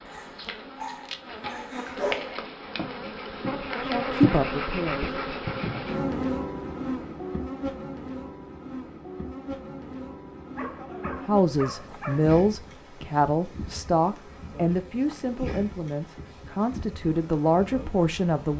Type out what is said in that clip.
Can't keep up repairs. Houses, mills, cattle, stock, and the few simple implements constituted the larger portion of the